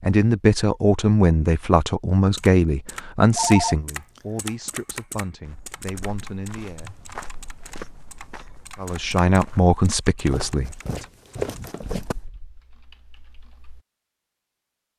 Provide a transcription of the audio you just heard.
and in the bitter autumn wind they flutter almost gaily, unceasingly. All these strips of bunting, they wanton in the air. Colours shine out more conspicuously.